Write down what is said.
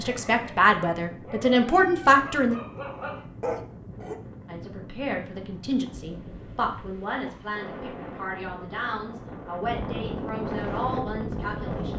expect bad weather. It's an important factor in the are prepared for the contingency. But when one has planned a picnic party on the downs, a wet day throws out all one's calculations.